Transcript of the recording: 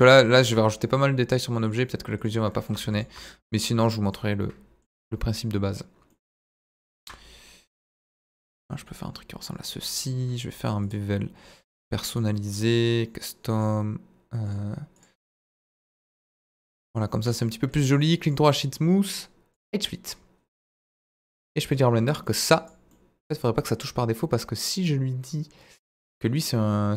Là, je vais rajouter pas mal de détails sur mon objet. Peut-être que la collision va pas fonctionner. Mais sinon, je vous montrerai le principe de base. Je peux faire un truc qui ressemble à ceci. Je vais faire un bevel personnalisé, custom. Voilà, comme ça, c'est un petit peu plus joli. Clic droit, sheet smooth, edge split. Et je peux dire à Blender que ça, en fait, il faudrait pas que ça touche par défaut parce que si je lui dis que lui, c'est un